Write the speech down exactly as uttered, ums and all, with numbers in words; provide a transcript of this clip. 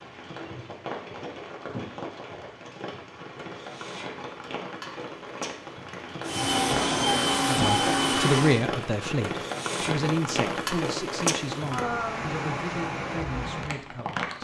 To the rear of their fleet, there was an insect full six inches long, with a vivid, red colour.